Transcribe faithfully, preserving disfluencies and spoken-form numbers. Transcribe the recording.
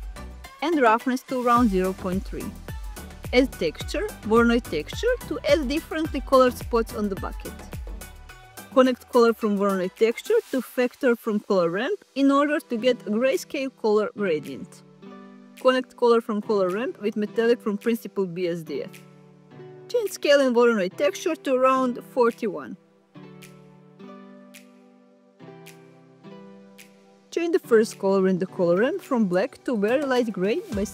and roughness to around zero point three. Add texture, Voronoi texture, to add differently colored spots on the bucket. Connect color from Voronoi texture to factor from color ramp in order to get a grayscale color gradient. Connect color from color ramp with metallic from Principled B S D F. Change scale in Voronoi texture to around forty-one. Change the first color in the color ramp from black to very light gray by